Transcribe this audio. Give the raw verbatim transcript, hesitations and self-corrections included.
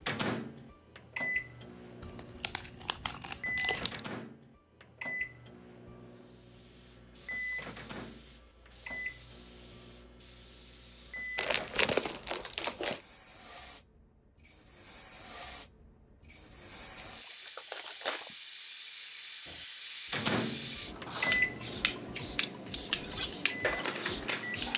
(no speech)